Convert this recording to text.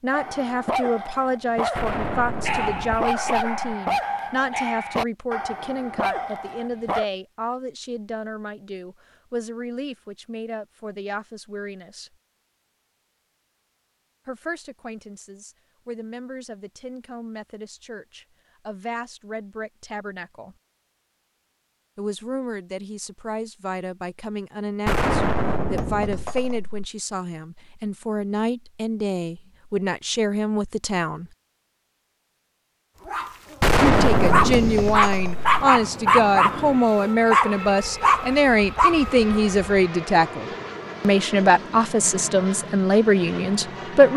Not to have to apologize for her thoughts to the Jolly 17. Not to have to report to Kennicott at the end of the day all that she had done or might do, was a relief which made up for the office weariness. Her first acquaintances were the members of the Tincombe Methodist Church, a vast red-brick tabernacle. It was rumored that he surprised Vida by coming unannounced, that Vida fainted when she saw him, and for a night and day would not share him with the town. You take a genuine, honest-to-God, homo-Americanibus, and there ain't anything he's afraid to tackle. Information about office systems and labor unions, but